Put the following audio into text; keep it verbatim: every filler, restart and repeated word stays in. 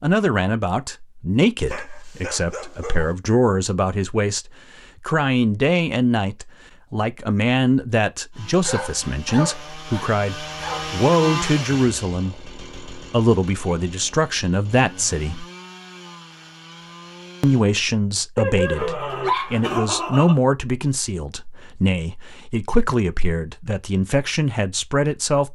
Another ran about naked, except a pair of drawers about his waist, crying day and night, like a man that Josephus mentions, who cried, "Woe to Jerusalem," a little before the destruction of that city. Insinuations abated, and it was no more to be concealed. Nay, it quickly appeared that the infection had spread itself